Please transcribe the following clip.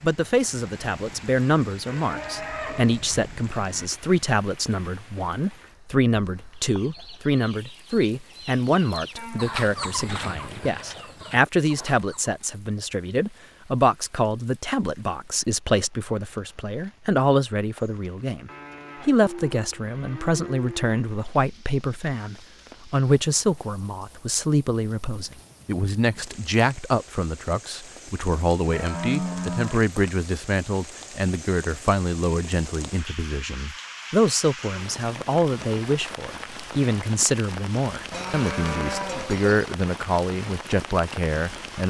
But the faces of the tablets bear numbers or marks, and each set comprises 3 tablets numbered 1, 3 numbered 2, 3 numbered 3, and 1 marked with a character signifying a guess. After these tablet sets have been distributed, a box called the tablet box is placed before the first player, and all is ready for the real game. He left the guest room and presently returned with a white paper fan, on which a silkworm moth was sleepily reposing. It was next jacked up from the trucks, which were hauled away empty, the temporary bridge was dismantled, and the girder finally lowered gently into position. Those silkworms have all that they wish for, even considerably more. And looking beast, bigger than a collie with jet black hair and